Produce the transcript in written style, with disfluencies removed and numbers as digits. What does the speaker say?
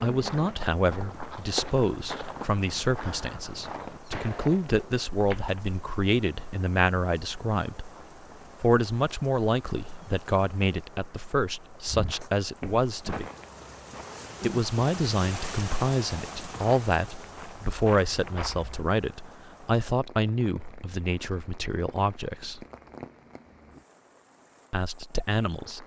I was not, however, disposed, from these circumstances, to conclude that this world had been created in the manner I described, for it is much more likely that God made it at the first such as it was to be. It was my design to comprise in it all that, before I set myself to write it, I thought I knew of the nature of material objects. As to animals,